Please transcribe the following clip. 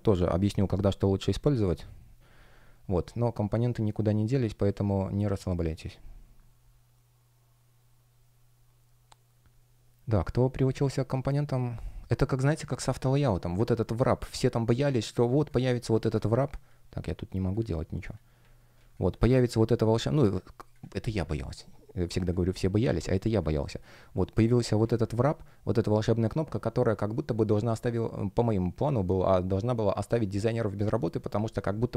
тоже объяснил, когда что лучше использовать. Вот. Но компоненты никуда не делись, поэтому не расслабляйтесь. Да, кто приучился к компонентам, это как, знаете, как с автолейаутом. Вот этот wrap. Все там боялись, что вот появится вот этот wrap. Так, я тут не могу делать ничего. Вот, появится вот это волшебное... Ну, это я боялся. Я всегда говорю, все боялись, а это я боялся. Вот, появился вот этот wrap, вот эта волшебная кнопка, которая как будто бы должна оставить, по моему плану, должна была оставить дизайнеров без работы, потому что как будто